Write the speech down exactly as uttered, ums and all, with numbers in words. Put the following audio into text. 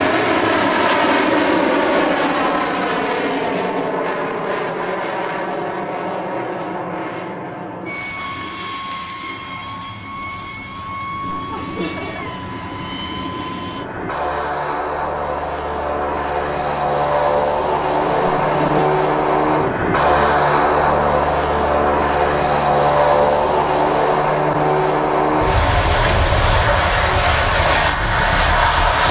(no speech)